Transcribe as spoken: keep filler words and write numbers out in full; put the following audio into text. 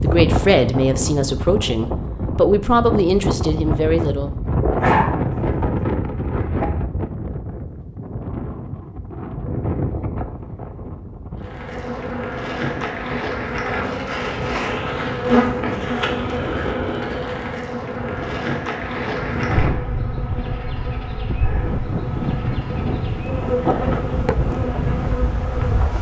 The great Fred may have seen us approaching, but we probably interested him very little.